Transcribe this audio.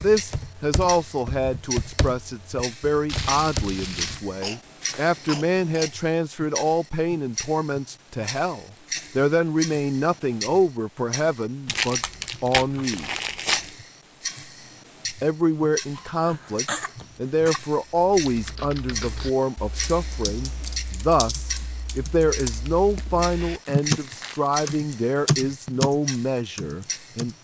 This has also had to express itself very oddly in this way. After man had transferred all pain and torments to hell, there then remained nothing over for heaven but ennui. Everywhere in conflict, and therefore always under the form of suffering. Thus, if there is no final end of striving, there is no measure and